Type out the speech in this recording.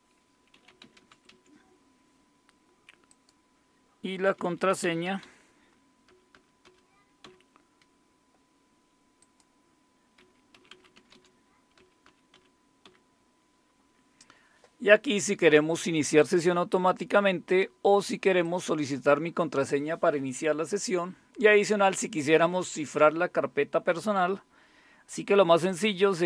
Y la contraseña y aquí si queremos iniciar sesión automáticamente o si queremos solicitar mi contraseña para iniciar la sesión, y adicional si quisiéramos cifrar la carpeta personal. Así que lo más sencillo